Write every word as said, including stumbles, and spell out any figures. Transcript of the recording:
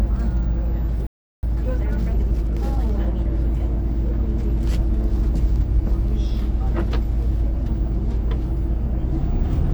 (no speech)